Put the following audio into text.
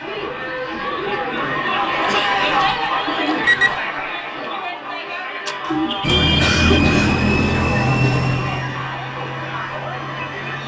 (no speech)